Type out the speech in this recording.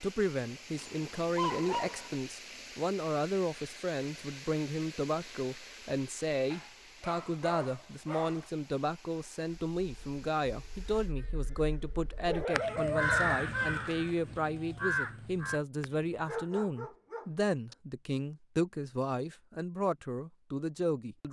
To prevent his incurring any expense, one or other of his friends would bring him tobacco and say, "Thakur Dada, this morning some tobacco was sent to me from Gaya. He told me he was going to put etiquette on one side and pay you a private visit himself this very afternoon." Then the king took his wife and brought her to the jogi.